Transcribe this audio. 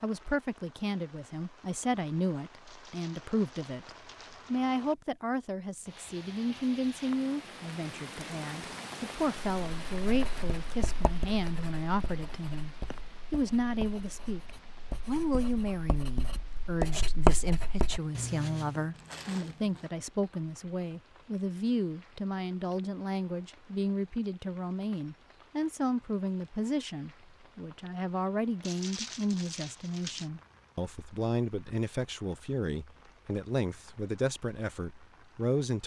I was perfectly candid with him. I said I knew it, and approved of it. "May I hope that Arthur has succeeded in convincing you?" I ventured to add. The poor fellow gratefully kissed my hand when I offered it to him. He was not able to speak. "When will you marry me?" urged this impetuous young lover. I may think that I spoke in this way, with a view to my indulgent language being repeated to Romain, and so improving the position which I have already gained in his estimation. With blind but ineffectual fury, and at length, with a desperate effort, rose and